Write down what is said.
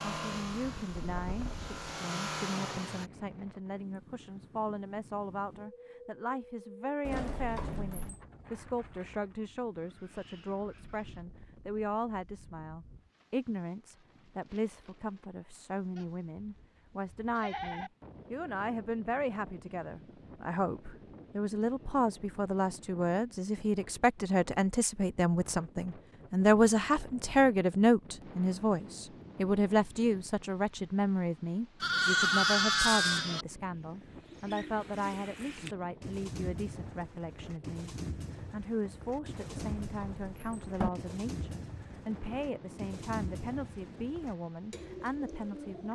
Nothing you can deny, she exclaimed, sitting up in some excitement and letting her cushions fall in a mess all about her, that life is very unfair to women. The sculptor shrugged his shoulders with such a droll expression that we all had to smile. Ignorance, that blissful comfort of so many women, was denied me. You and I have been very happy together, I hope. There was a little pause before the last two words, as if he had expected her to anticipate them with something, and there was a half-interrogative note in his voice. It would have left you such a wretched memory of me, you could never have pardoned me the scandal, and I felt that I had at least the right to leave you a decent recollection of me, and who is forced at the same time to encounter the laws of nature, and pay at the same time the penalty of being a woman and the penalty of not